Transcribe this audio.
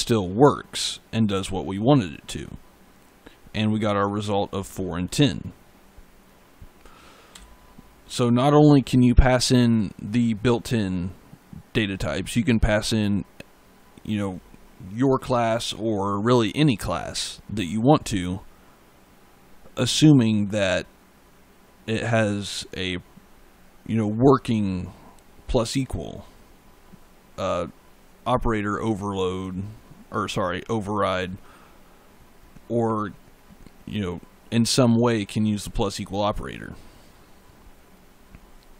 still works and does what we wanted it to. And we got our result of 4 and 10. So not only can you pass in the built-in data types, you can pass in, you know, your class or really any class that you want to, assuming that it has a, you know, working plus equal operator override, or, you know, in some way can use the plus equal operator.